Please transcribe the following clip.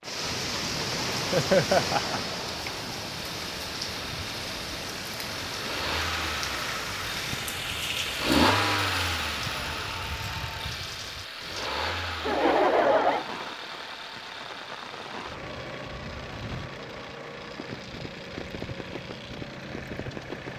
(no speech)